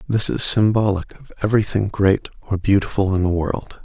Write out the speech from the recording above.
This is symbolic of everything great or beautiful in the world.